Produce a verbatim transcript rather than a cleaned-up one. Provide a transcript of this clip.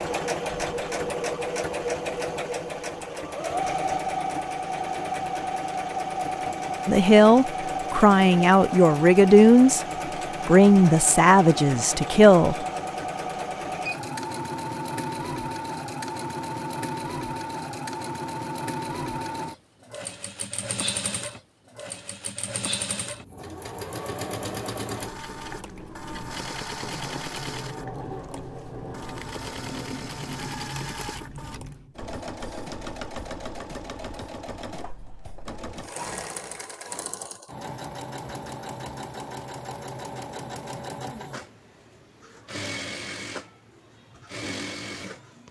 The hill, crying out your rigadoons, bring the savages to kill.